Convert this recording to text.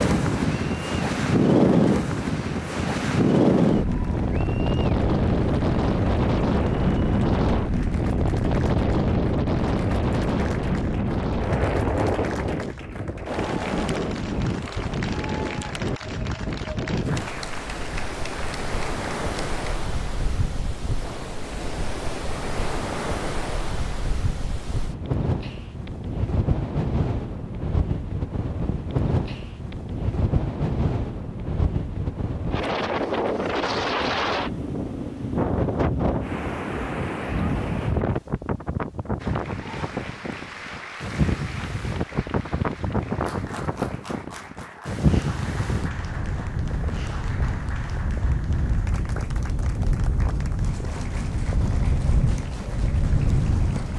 (no speech)